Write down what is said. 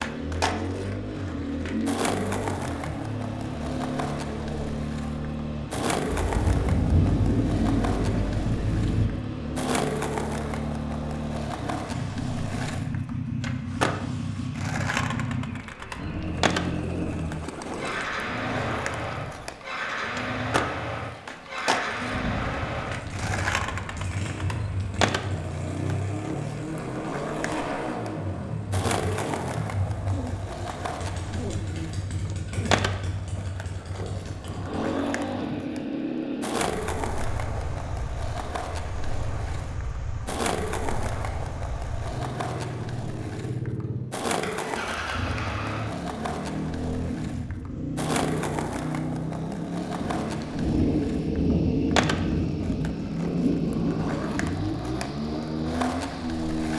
(no speech)